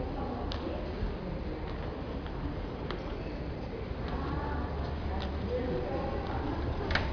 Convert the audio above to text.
(no speech)